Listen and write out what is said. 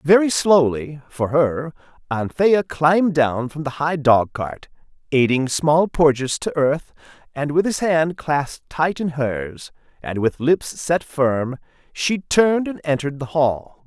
Very slowly, for her, Anthea climbed down from the high dog-cart, aiding small Porges to earth, and with his hand clasped tight in hers, and with lips set firm, she turned and entered the hall,